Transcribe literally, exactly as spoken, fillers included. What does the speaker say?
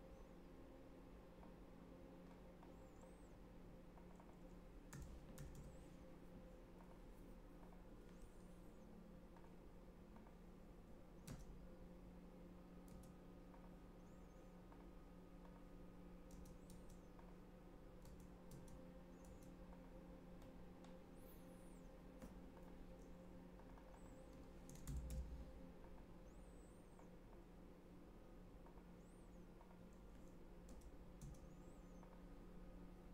(no speech)